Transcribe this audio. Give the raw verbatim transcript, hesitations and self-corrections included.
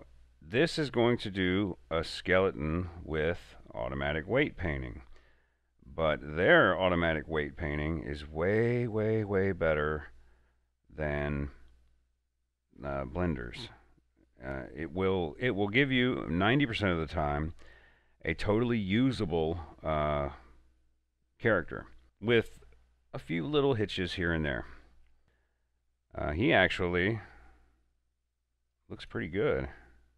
this is going to do a skeleton with automatic weight painting. But their automatic weight painting is way, way, way better than uh, Blender's. Uh, it will it will give you ninety percent of the time a totally usable uh, character with a few little hitches here and there. Uh, he actually looks pretty good.